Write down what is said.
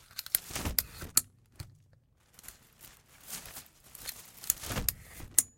(no speech)